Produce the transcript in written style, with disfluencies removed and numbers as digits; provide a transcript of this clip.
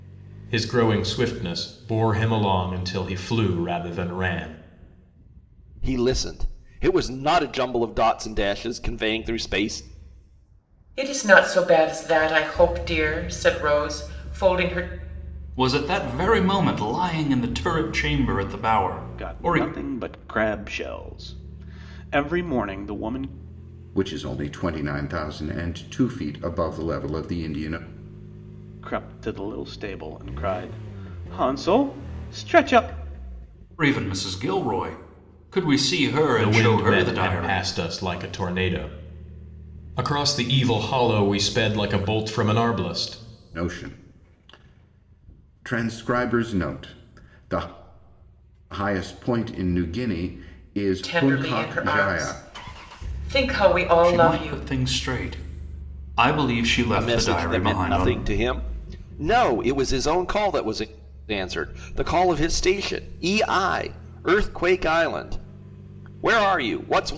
His growing swiftness bore him along until he flew rather than ran. He listened. It was not a jumble of dots and dashes conveying through space. "It is not so bad as that, I hope, dear," said Rose, folding her... Was at that very moment lying in the turret chamber at the Bower. Got nothing but crab shells. Every morning the woman... Which is only 29,002 feet above the level of the Indian... crept to the little stable and cried, "Hansel, stretch up!" Or even Mrs. Gilroy. Could we see her and show her the diary? Passed us like a tornado. Across the evil hollow we sped like a bolt from an arbalist. Notion. Transcriber's note. The highest point in New Guinea is Puncak Jaya. Think how we all love you. She might put things straight. I believe she left the diary behind. Nothing to him? No, it was his own call that was answered. The call of his station. EI. Earthquake Island. Where are you? What's